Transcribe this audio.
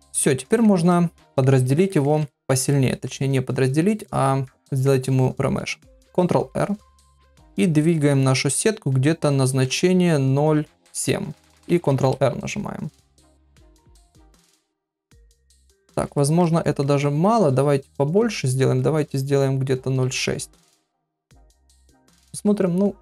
Все, теперь можно подразделить его посильнее. Точнее, не подразделить, а сделать ему ремеш. Ctrl-R. И двигаем нашу сетку где-то на значение 0,7. И Ctrl-R нажимаем. Так, возможно, это даже мало. Давайте побольше сделаем. Давайте сделаем где-то 0,6. Смотрим, ну,